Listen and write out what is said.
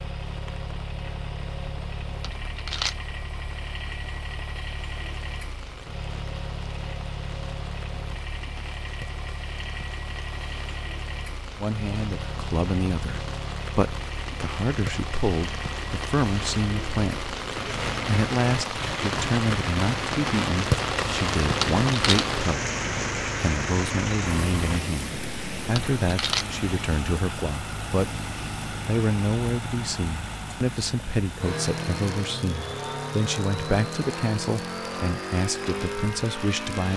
One hand and the club in the other, but the harder she pulled, the firmer seemed the clamp, and at last, determined not to be beaten, she gave one great tug, and the rosemary remained in her hand. After that, she returned to her flock, but they were nowhere to be seen. Magnificent petticoats that ever were seen. Then she went back to the castle and asked if the princess wished to buy